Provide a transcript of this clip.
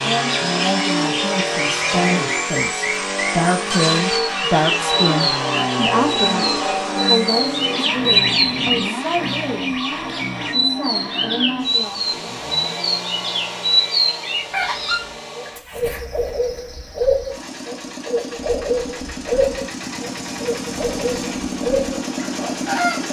Hands remained in my handful stone face, dark hair, dark skin, and after that, although she was weird, oh so weird, she said all night long.